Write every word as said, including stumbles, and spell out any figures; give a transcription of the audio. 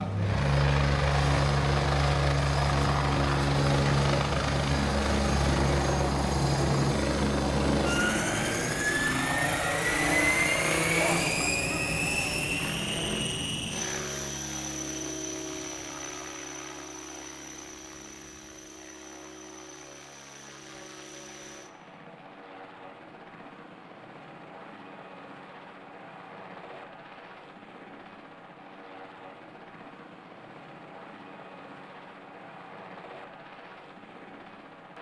(no speech)